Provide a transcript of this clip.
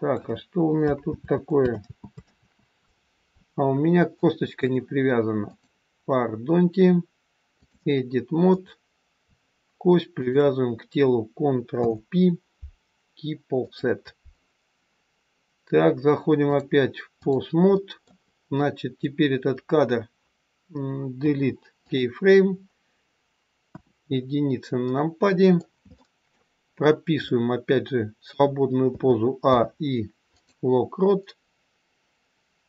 Так, а что у меня тут такое? А у меня косточка не привязана. Пардоньте. Edit Mode. Кость привязываем к телу. Ctrl-P. Keep Offset. Так, заходим опять в Pose Mode. Значит, теперь этот кадр Delete Keyframe. Единица на нампаде. Прописываем опять же свободную позу А и Lock Rod.